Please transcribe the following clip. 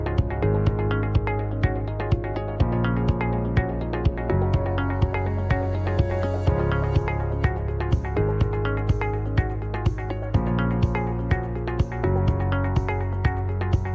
(no speech)